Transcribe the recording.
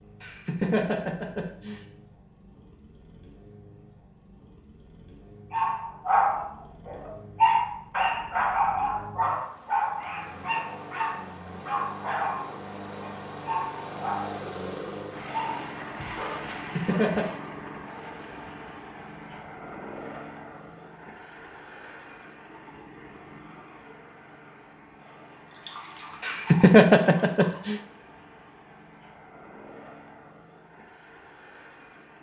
(no speech)